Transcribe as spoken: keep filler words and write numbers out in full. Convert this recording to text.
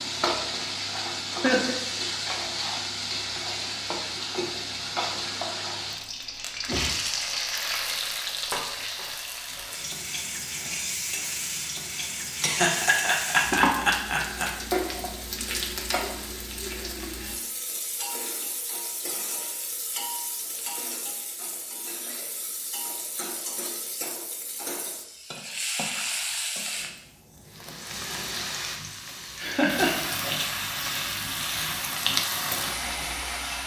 (no speech)